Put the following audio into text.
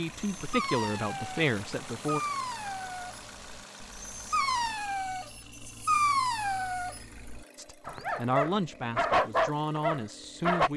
Too particular about the fare set before. And our lunch basket was drawn on as soon as we